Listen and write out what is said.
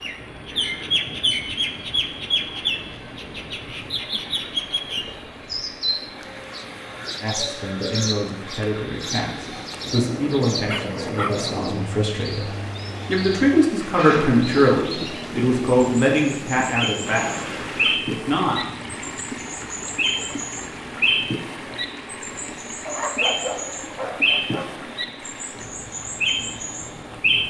Asks them the inroads of predatory attacks, whose evil intentions leave us often frustrated. If the trick was discovered prematurely, it was called letting the cat out of the bag. If not,